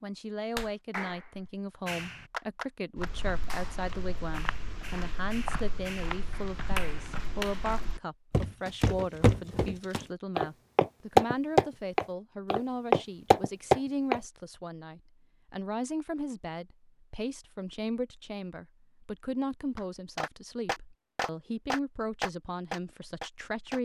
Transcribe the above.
When she lay awake at night thinking of home, a cricket would chirp outside the wigwam, and a hand slip in a leaf full of berries, or a bark cup of fresh water for the feverish little mouth. The commander of the faithful, Harun al-Rashid, was exceeding restless one night, and rising from his bed, paced from chamber to chamber, but could not compose himself to sleep. Heaping reproaches upon him for such treachery